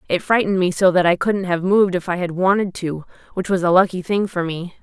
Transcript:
It frightened me so that I couldn't have moved if I had wanted to, which was a lucky thing for me.